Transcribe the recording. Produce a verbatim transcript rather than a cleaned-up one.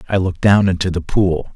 I looked down into the pool.